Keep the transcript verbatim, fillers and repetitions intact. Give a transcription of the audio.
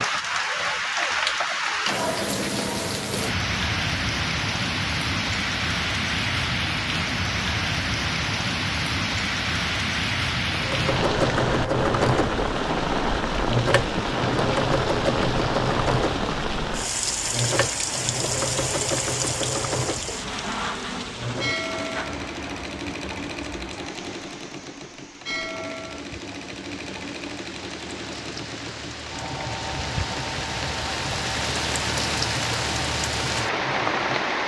(no speech)